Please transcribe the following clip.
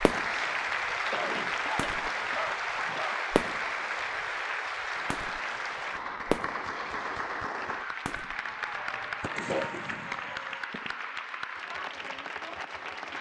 (no speech)